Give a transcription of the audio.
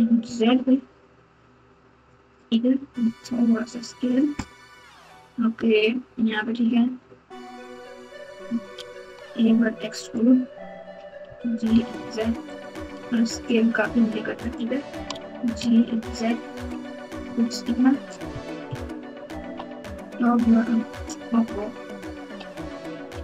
Verde. Só essa esquerda. Okay, यहाँ पे ठीक है। एक बार टेक्स्ट खोलो GZ और स्केल काफी नहीं करता, ठीक है। GZ कुछ इतना